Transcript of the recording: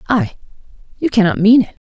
Ai, you cannot mean it.